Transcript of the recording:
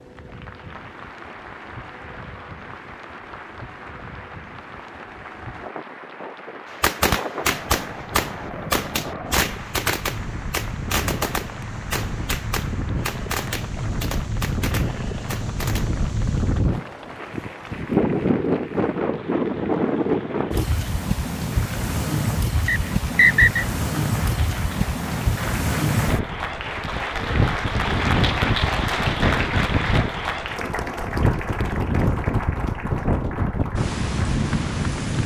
(no speech)